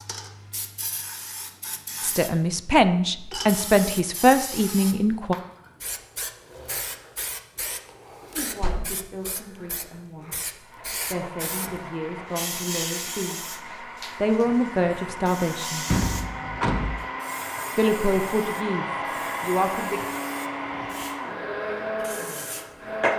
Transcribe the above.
Mr. and Miss Penge, and spent his first evening in quiet. His wife was built in brick and white. Their savings of years gone to low fees. They were on the verge of starvation. Filippo Portuguese, you are convicted.